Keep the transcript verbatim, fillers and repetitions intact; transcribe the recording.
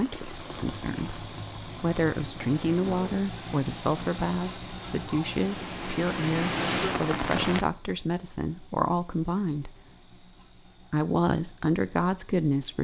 my case was concerned. Whether it was drinking the water, or the sulfur baths, the douches, the pure air, or the Prussian doctor's medicine, or all combined, I was, under God's goodness,